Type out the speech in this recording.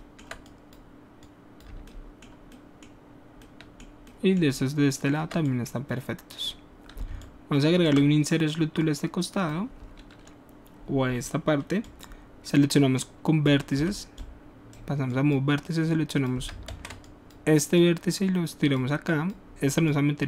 Y de estos de este lado también están perfectos. Vamos a agregarle un insert slot tool a este costado o a esta parte. Seleccionamos con vértices, pasamos a mover vértices, seleccionamos este vértice y lo estiramos acá. Esta nos va a meter